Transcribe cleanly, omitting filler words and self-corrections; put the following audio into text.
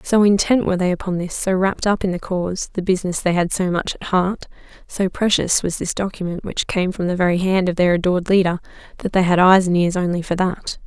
So intent were they upon this, so wrapped up in the cause, the business they had so much at heart, so precious was this document which came from the very hand of their adored leader, that they had eyes and ears only for that.